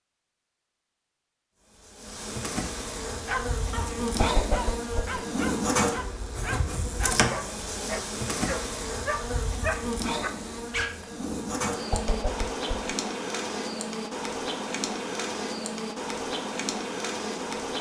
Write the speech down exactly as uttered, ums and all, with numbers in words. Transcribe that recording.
(no speech)